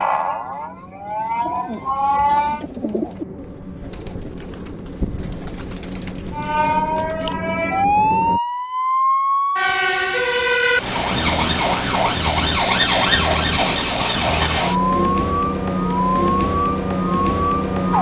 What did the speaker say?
(no speech)